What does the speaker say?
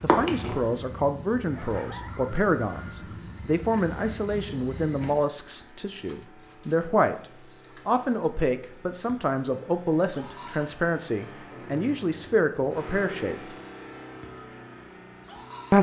The finest pearls are called virgin pearls, or paragons. They form in isolation within the mollusk's tissue. They're white, often opaque, but sometimes of opalescent transparency, and usually spherical or pear-shaped.